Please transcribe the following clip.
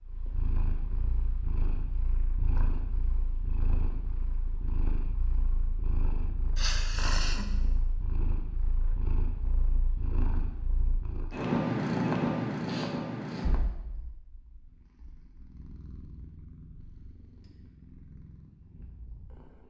(no speech)